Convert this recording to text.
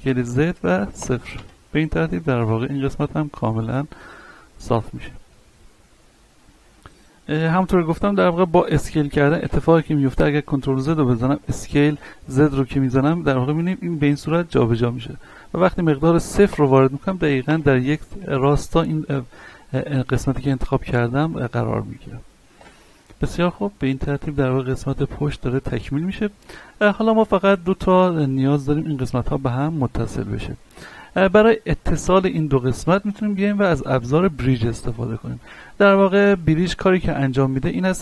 کلید زد و 0. به این ترتیب در واقع این قسمت هم کاملا صاف میشه. همونطور گفتم در واقع با اسکیل کردن اتفاقی که میفته اگر کنترل زد رو بزنم، اسکیل زد رو که میزنم در واقع میبینیم این به این صورت جابجا میشه و وقتی مقدار 0 رو وارد میکنم دقیقاً در یک راستا این قسمتی که انتخاب کردم قرار میگیره. بسیار خوب، به این ترتیب در واقع قسمت پشت داره تکمیل میشه. حالا ما فقط 2 تا نیاز داریم این قسمت ها به هم متصل بشه. برای اتصال این 2 قسمت میتونیم بیایم و از ابزار بریج استفاده کنیم. در واقع بریج کاری که انجام میده این است